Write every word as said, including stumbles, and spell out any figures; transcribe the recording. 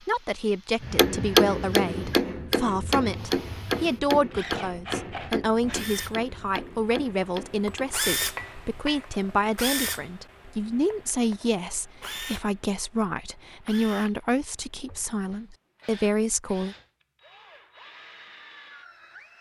Not that he objected to be well arrayed. Far from it. He adored good clothes, and owing to his great height already revelled in a dress suit, bequeathed him by a dandy friend. You needn't say yes if I guess right, and you are under oath to keep silent. Their various callers.